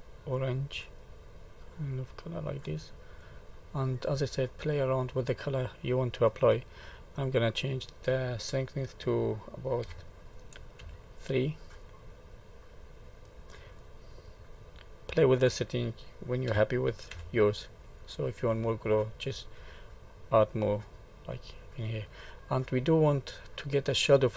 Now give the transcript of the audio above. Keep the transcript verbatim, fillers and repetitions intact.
orange kind of color like this. And as I said, play around with the color you want to apply. I'm gonna change the strength to about three. Play with the setting when you're happy with yours. So if you want more glow, just add more like in here. And we do want to get a shadow